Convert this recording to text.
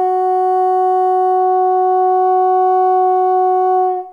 (no speech)